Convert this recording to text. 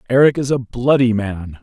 Eric is a bloody man.